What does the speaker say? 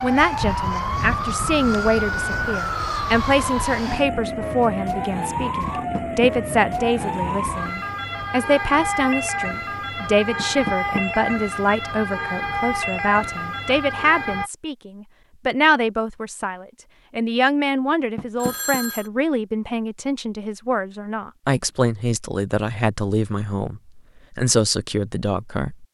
When that gentleman, after seeing the waiter disappear, and placing certain papers before him, began speaking, David sat dazedly listening. As they passed down the street, David shivered and buttoned his light overcoat closer about him. David had been speaking, but now they both were silent, and the young man wondered if his old friend had really been paying attention to his words or not. I explained hastily that I had to leave my home, and so secured the dog cart.